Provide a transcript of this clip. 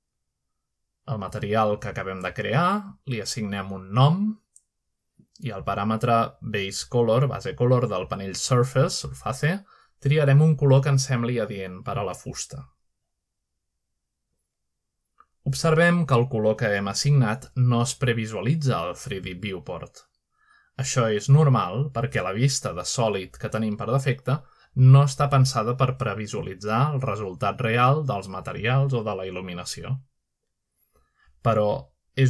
El material que acabem de crear, li assignem un nom i el paràmetre baseColor, baseColor del panell Surface, triarem un color que ens sembli adient per a la fusta. Observem que el color que hem assignat no es previsualitza al 3D Viewport. Això és normal perquè la vista de sòlid que tenim per defecte no està pensada per previsualitzar el resultat real dels materials o de la il·luminació. Però és